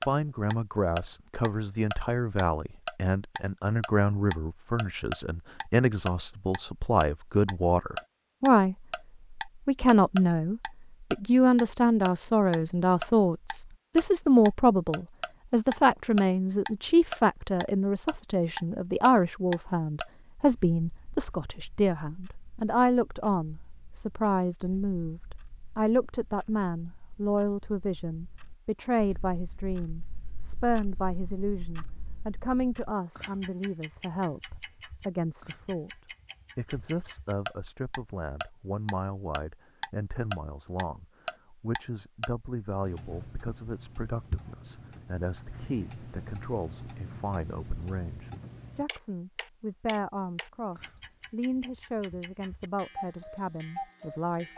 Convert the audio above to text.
Fine grama grass covers the entire valley, and an underground river furnishes an inexhaustible supply of good water. Why? We cannot know, but you understand our sorrows and our thoughts. This is the more probable, as the fact remains that the chief factor in the resuscitation of the Irish wolfhound has been the Scottish deerhound. And I looked on, surprised and moved. I looked at that man, loyal to a vision, betrayed by his dream, spurned by his illusion, and coming to us unbelievers for help, against a thought. It consists of a strip of land 1 mile wide and 10 miles long, which is doubly valuable because of its productiveness and as the key that controls a fine open range. Jackson, with bare arms crossed, leaned his shoulders against the bulkhead of the cabin. With life